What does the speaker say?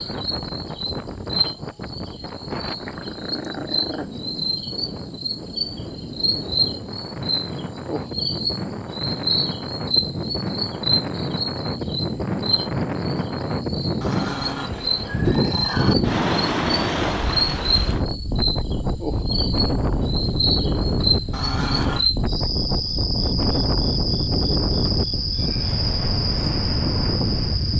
(no speech)